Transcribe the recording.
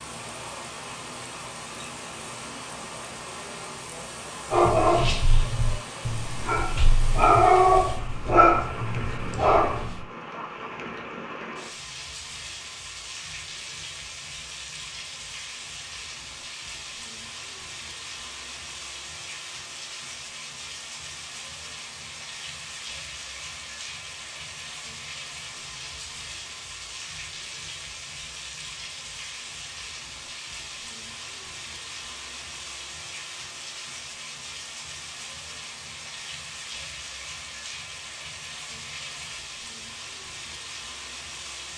(no speech)